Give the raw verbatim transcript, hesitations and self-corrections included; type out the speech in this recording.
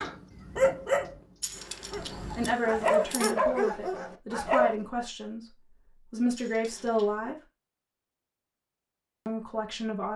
And ever as I returned to board with it, the disquieting questions. Was Mister Graves still alive? A collection of